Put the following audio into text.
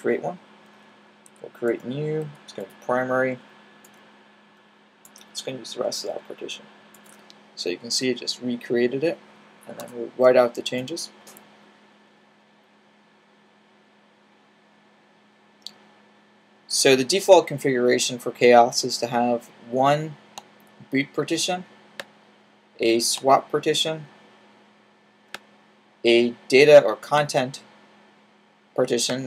create one. We'll create new. It's going to be primary. It's going to use the rest of that partition. So you can see it just recreated it, and then we'll write out the changes. So the default configuration for Chaos is to have one boot partition, a swap partition, a data or content partition,